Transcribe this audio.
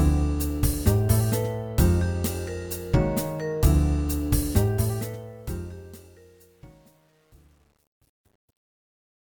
(no speech)